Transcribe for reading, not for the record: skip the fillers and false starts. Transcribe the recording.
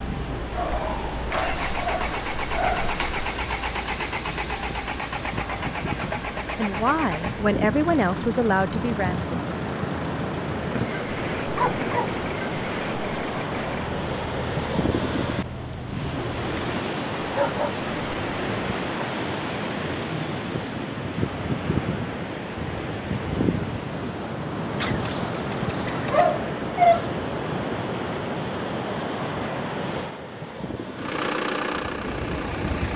And why, when everyone else was allowed to be rancid?